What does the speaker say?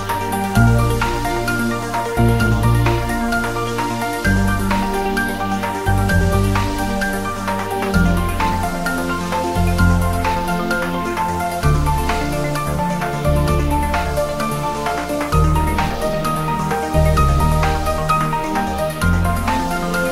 (no speech)